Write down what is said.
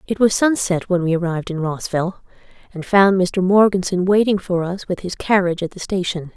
It was sunset when we arrived in Rossville, and found Mr. Morganson waiting for us with his carriage at the station.